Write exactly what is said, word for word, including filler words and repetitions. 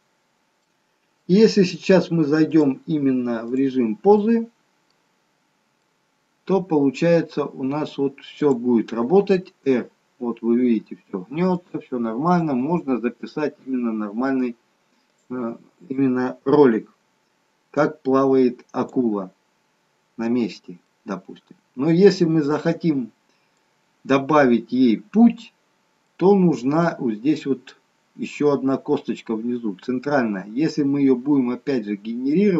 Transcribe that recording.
Если сейчас мы зайдем именно в режим позы, то получается у нас вот все будет работать. R. Вот вы видите, все гнется, все нормально. Можно записать именно нормальный именно ролик, как плавает акула на месте, допустим. Но если мы захотим добавить ей путь, то нужна вот здесь вот еще одна косточка внизу, центральная. Если мы ее будем опять же генерировать,